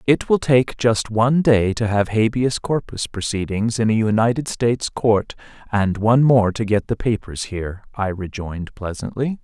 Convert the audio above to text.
It will take just 1 day to have habeas corpus proceedings in a United States court, and 1 more to get the papers here, I rejoined pleasantly.